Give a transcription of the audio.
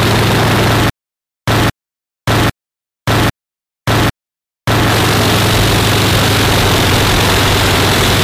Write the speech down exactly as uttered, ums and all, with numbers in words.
(no speech)